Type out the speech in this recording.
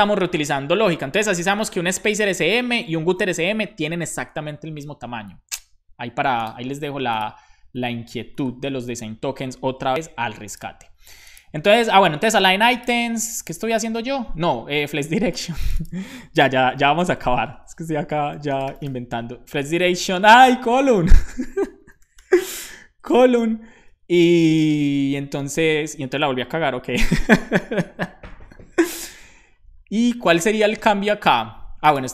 estamos reutilizando lógica. Entonces así sabemos que un Spacer SM y un Gutter SM tienen exactamente el mismo tamaño. Ahí les dejo la inquietud de los design tokens otra vez al rescate. Entonces, bueno, entonces align items, ¿qué estoy haciendo yo? No, flex direction. ya vamos a acabar. Es que estoy acá ya inventando. Flex direction, ¡ay, column! Column. Y entonces la volví a cagar, ok. ¿Y cuál sería el cambio acá? Bueno,